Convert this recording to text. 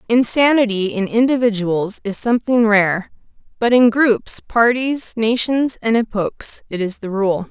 Insanity in individuals is something rare, but in groups, parties, nations, and epochs, it is the rule.